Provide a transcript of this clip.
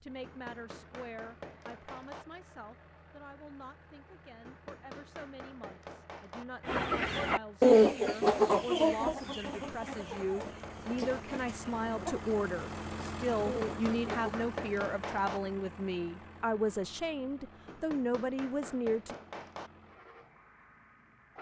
To make matters square, I promise myself that I will not think again for ever so many months. I do not think that smiles to fear, or the loss of them depresses you. Neither can I smile to order. Still, you need have no fear of traveling with me. I was ashamed, though nobody was near to